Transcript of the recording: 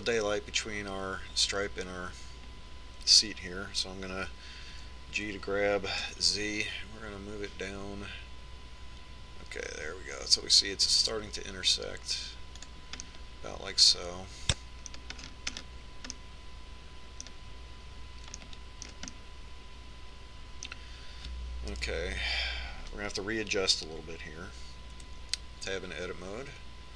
daylight between our stripe and our seat here, so I'm going to G to grab Z. We're going to move it down. Okay, there we go. So we see it's starting to intersect about like so. Okay, we're going to have to readjust a little bit here. Tab in edit mode.